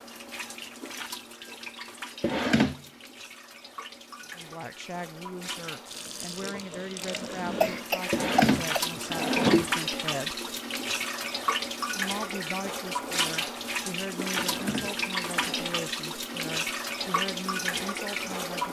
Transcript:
Black shag wool shirt and wearing a dirty red wrap inside the bed. Mom advised this for she heard neither insult nor regulation. She heard neither insult nor regulation.